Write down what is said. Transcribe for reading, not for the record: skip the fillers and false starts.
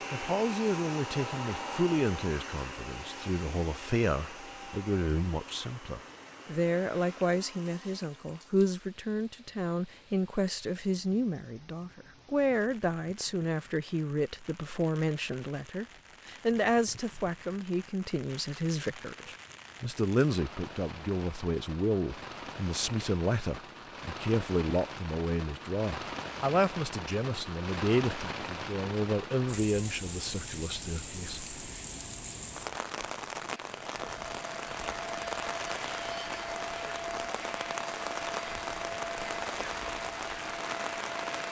Apology had only taken me fully into his confidence through the whole affair, it would have been much simpler. There likewise he met his uncle, who was returned to town in quest of his new married daughter. Square died soon after he writ the before mentioned letter, and as to Thwackum, he continues at his vicarage. Mr. Lindsay picked up Gilverthwaite's will and the Smeaton letter and carefully locked them away in his drawer. I left Mr. Jamieson on the day the fact going over every inch of the circular staircase.